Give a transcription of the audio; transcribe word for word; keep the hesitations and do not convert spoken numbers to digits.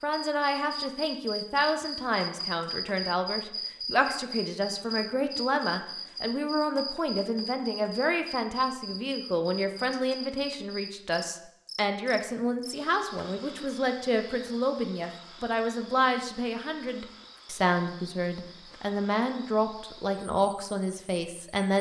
Franz and I have to thank you a thousand times, Count, returned Albert. You extricated us from a great dilemma, and we were on the point of inventing a very fantastic vehicle when your friendly invitation reached us. And your Excellency has one, which was led to Prince Lobenyev, but I was obliged to pay a hundred... Sound was heard, and the man dropped like an ox on his face, and then